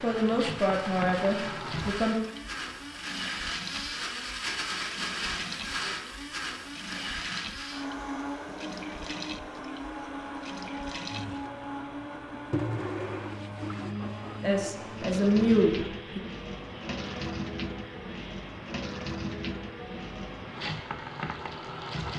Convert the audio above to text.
For the most part, however, as a mule.